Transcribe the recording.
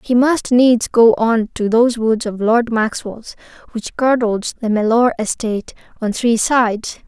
He must needs go on to those woods of Lord Maxwell's, which girdled the Mellor estate on 3 sides,